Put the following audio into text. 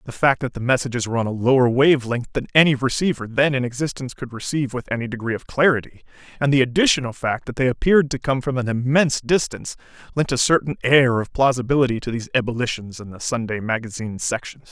The fact that the messages were on a lower wavelength than any receiver then in existence could receive with any degree of clarity, and the additional fact that they appeared to come from an immense distance, lent a certain air of plausibility to these ebullitions in the Sunday magazine sections.